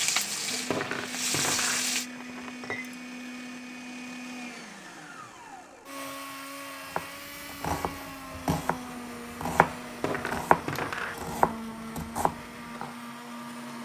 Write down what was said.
(no speech)